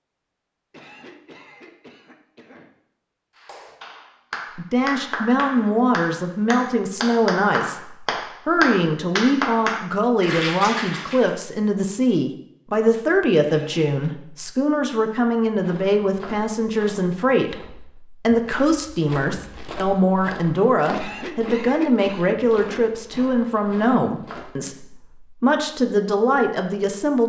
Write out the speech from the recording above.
dashed mountain waters of melting snow and ice, hurrying to leap off gullied and rocky cliffs into the sea. By the 30th of June, schooners were coming into the bay with passengers and freight, and the coast steamers, Elmore and Dora, had begun to make regular trips to and from Nome, much to the delight of the assembled